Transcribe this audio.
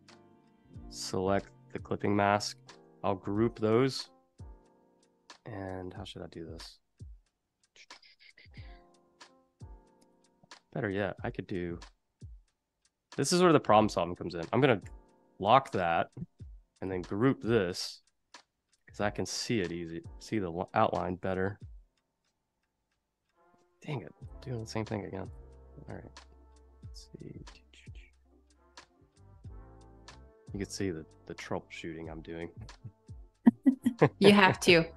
select the clipping mask. I'll group those. And how should I do this? Better yet, I could do... This is where the problem solving comes in. I'm going to lock that and then group this because I can see it easy, see the outline better. Dang it, doing the same thing again. All right, let's see. You can see the troubleshooting I'm doing. You have to.